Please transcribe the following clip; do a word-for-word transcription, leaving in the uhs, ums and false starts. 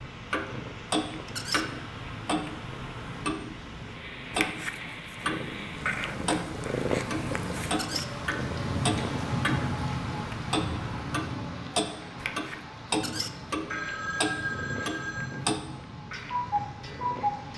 (no speech)